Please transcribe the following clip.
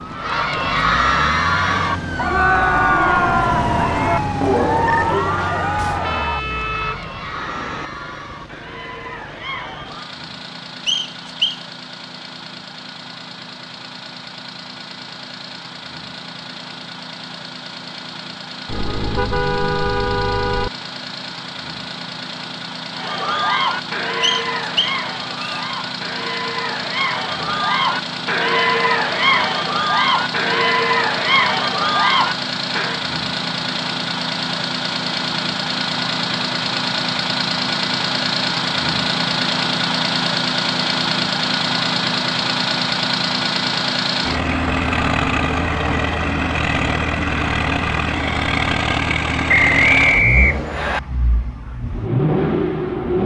(no speech)